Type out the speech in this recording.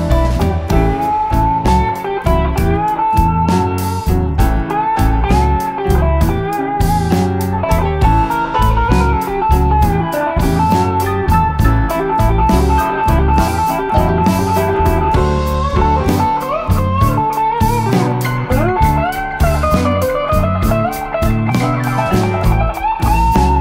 (no speech)